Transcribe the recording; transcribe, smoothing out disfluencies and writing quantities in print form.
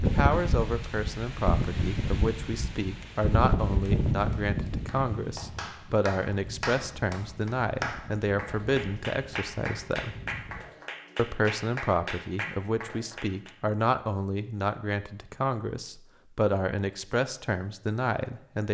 The powers over person and property of which we speak are not only not granted to Congress, but are in express terms denied, and they are forbidden to exercise them. The person and property of which we speak are not only not granted to Congress, but are in express terms denied, and they